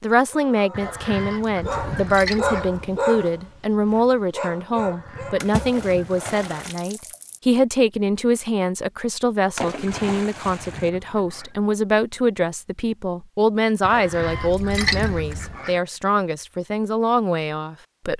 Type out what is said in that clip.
The wrestling magnates came and went, the bargains had been concluded, and Romola returned home, but nothing grave was said that night. He had taken into his hands a crystal vessel containing the consecrated host and was about to address the people. Old men's eyes are like old men's memories. They are strongest for things a long way off. But